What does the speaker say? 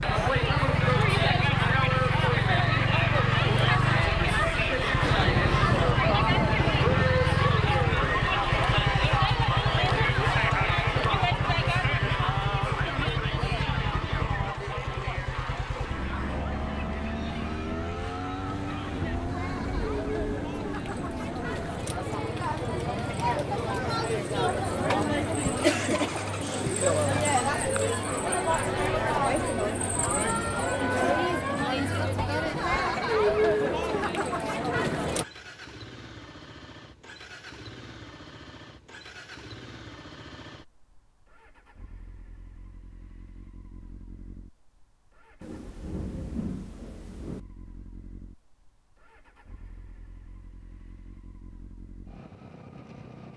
(no speech)